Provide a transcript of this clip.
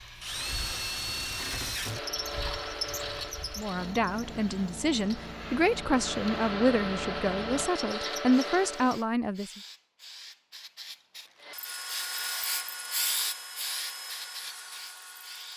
More of doubt and indecision, the great question of whither he should go was settled, and the first outline of this